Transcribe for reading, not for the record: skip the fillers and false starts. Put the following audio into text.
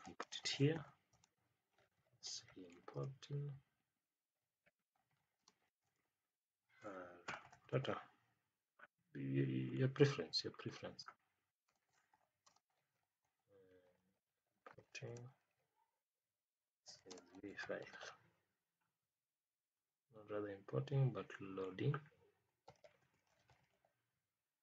put it here. Let's say importing data. Your preference. Importing CSV file. Not rather importing, but loading.